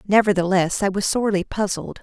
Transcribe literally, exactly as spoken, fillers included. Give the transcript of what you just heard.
Nevertheless, I was sorely puzzled.